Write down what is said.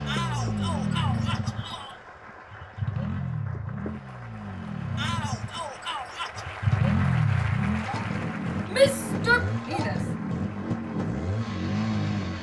Mr. Penis.